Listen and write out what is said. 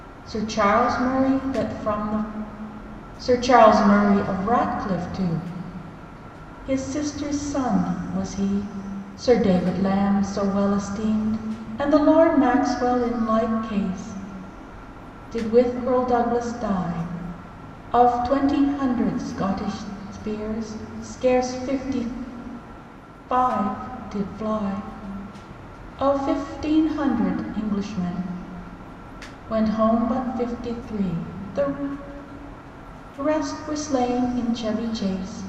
Sir Charles Murray of Ratcliffe too. His sister's son was he, Sir David Lamb so well esteemed, and the Lord Maxwell in like case, did with Earl Douglas die. Of 20,000 Scottish spears, scarce 55 did fly. Of 1,500 Englishmen, went home but 53. The rest were slain in Chevy Chase,